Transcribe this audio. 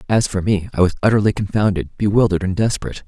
As for me, I was utterly confounded, bewildered, and desperate.